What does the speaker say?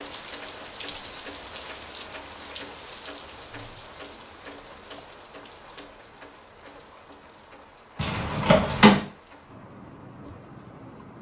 (no speech)